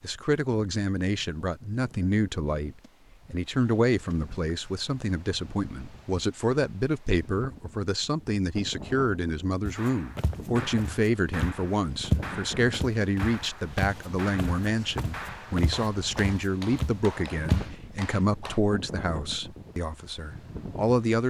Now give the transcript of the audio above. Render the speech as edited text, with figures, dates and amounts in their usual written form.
This critical examination brought nothing new to light, and he turned away from the place with something of disappointment. Was it for that bit of paper, or for the something that he secured in his mother's room? Fortune favored him for once, for scarcely had he reached the back of the Langmore mansion when he saw the stranger leap the brook again and come up towards the house. The officer. All of the other